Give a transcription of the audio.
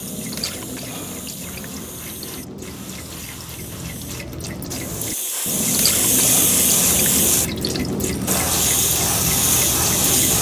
(no speech)